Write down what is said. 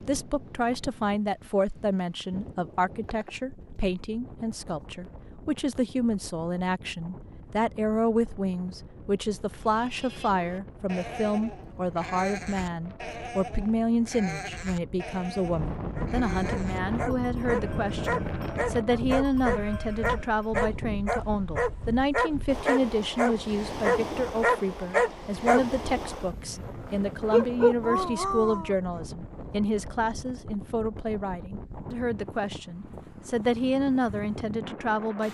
This book tries to find that fourth dimension of architecture, painting, and sculpture, which is the human soul in action, that arrow with wings, which is the flash of fire from the film or the heart of man, or Pygmalion's image when it becomes a woman. Then a hunting man, who had heard the question, said that he and another intended to travel by train to Oundle. The 1915 edition was used by Victor O'Freeper as one of the textbooks in the Columbia University School of Journalism, in his classes in photoplay writing. Heard the question, said that he and another intended to travel by